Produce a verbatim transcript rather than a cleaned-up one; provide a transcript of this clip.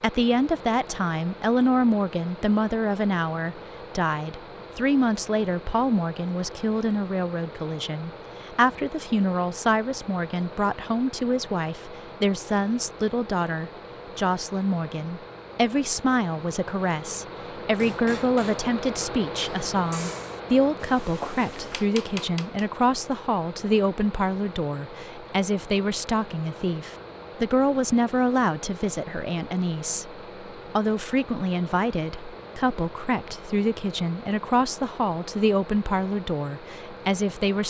At the end of that time, Eleanor Morgan, the mother of an hour, died. Three months later, Paul Morgan was killed in a railroad collision. After the funeral, Cyrus Morgan brought home to his wife their son's little daughter, Jocelyn Morgan. Every smile was a caress, every gurgle of attempted speech a song. The old couple crept through the kitchen and across the hall to the open parlor door, as if they were stalking a thief. The girl was never allowed to visit her Aunt Annice. Although frequently invited, the couple crept through the kitchen and across the hall to the open parlor door, as if they were